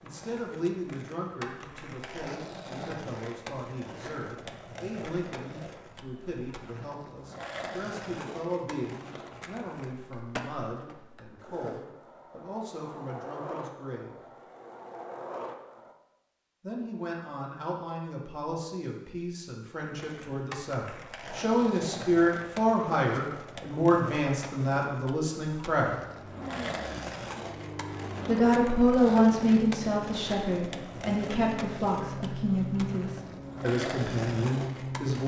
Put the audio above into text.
Instead of leaving the drunkard to the fate and other fellows thought he deserved, Abe Lincoln, through pity to the helpless, rescued a fellow being not only from mud and coal, but also from a drunkard's grave. Then he went on outlining a policy of peace and friendship toward the South, showing a spirit far higher and more advanced than that of the listening crowd. The god Apollo once made himself a shepherd, and he kept the flocks of King Admetus. And his companion, his